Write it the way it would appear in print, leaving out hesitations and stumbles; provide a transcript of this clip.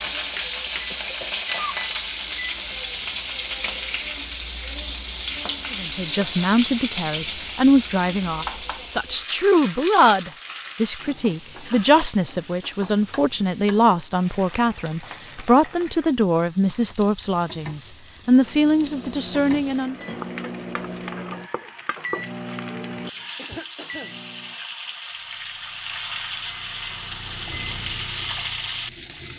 Had just mounted the carriage and was driving off. Such true blood! This critique, the justness of which was unfortunately lost on poor Catherine, brought them to the door of Mrs. Thorpe's lodgings, and the feelings of the discerning and